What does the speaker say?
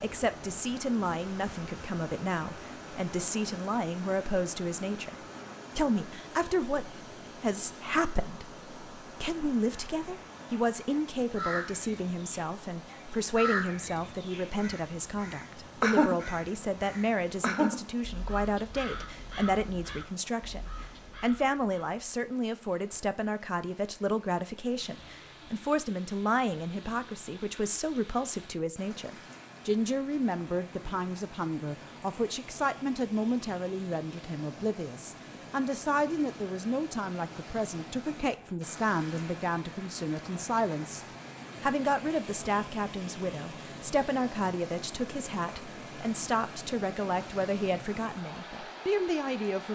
Except deceit and lying, nothing could come of it now, and deceit and lying were opposed to his nature. Tell me, after what has happened, can we live together? He was incapable of deceiving himself and persuading himself that he repented of his conduct. The Liberal Party said that marriage is an institution quite out of date, and that it needs reconstruction. And family life certainly afforded Stepan Arkadyevitch little gratification, and forced him into lying and hypocrisy, which was so repulsive to his nature. Ginger remembered the pangs of hunger, of which excitement had momentarily rendered him oblivious, and deciding that there was no time like the present, took a cake from the stand and began to consume it in silence. Having got rid of the staff captain's widow, Stepan Arkadyevitch took his hat and stopped to recollect whether he had forgotten anything. The idea of